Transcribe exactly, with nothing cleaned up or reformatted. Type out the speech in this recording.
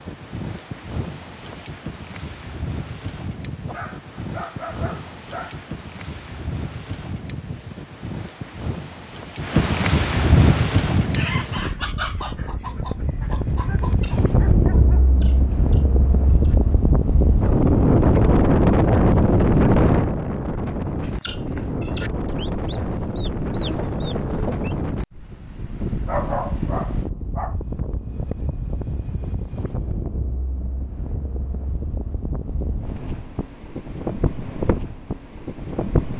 (no speech)